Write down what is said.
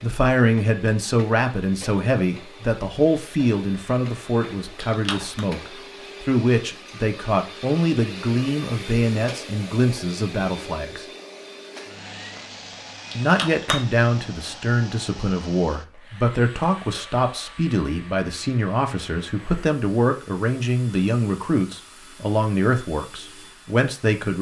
The firing had been so rapid and so heavy that the whole field in front of the fort was covered with smoke, through which they caught only the gleam of bayonets and glimpses of battle flags. Not yet come down to the stern discipline of war, but their talk was stopped speedily by the senior officers who put them to work arranging the young recruits along the earthworks, whence they could